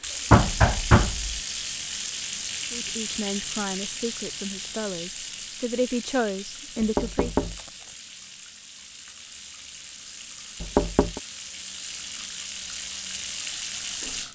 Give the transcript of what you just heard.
Each man's crime a secret from his fellows, so that if he chose, in the caprice